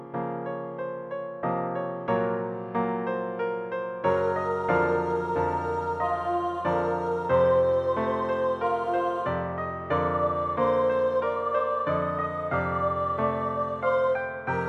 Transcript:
(no speech)